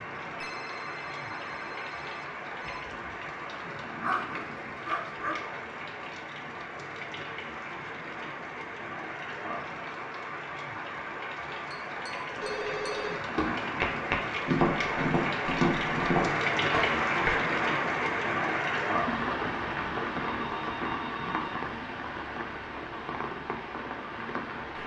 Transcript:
(no speech)